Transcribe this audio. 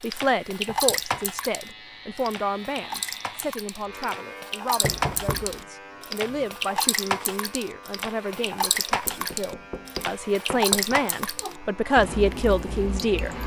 They fled into the forests instead, and formed armed bands, setting upon travelers and robbing them of their goods, and they lived by shooting the king's deer and whatever game they could technically kill. Because he had slain his man, but because he had killed the king's deer,